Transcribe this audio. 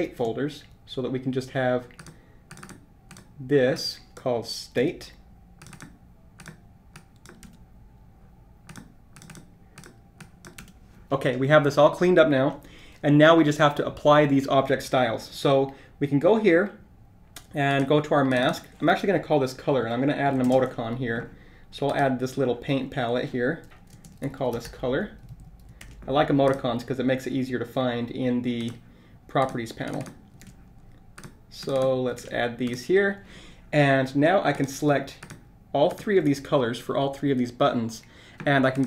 state folders so that we can just have this called state. Okay, we have this all cleaned up now, and now we just have to apply these object styles. So we can go here and go to our mask. I'm actually going to call this color, and I'm going to add an emoticon here. So I'll add this little paint palette here and call this color. I like emoticons because it makes it easier to find in the properties panel. So let's add these here. And now I can select all three of these colors for all three of these buttons, and I can